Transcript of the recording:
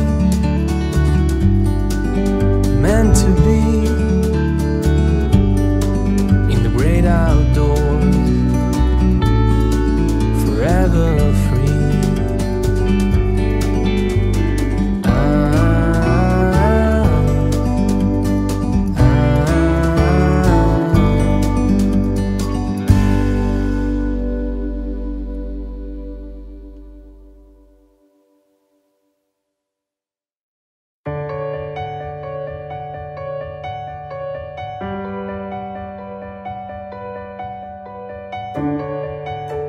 Meant to be in the great outdoors, forever free.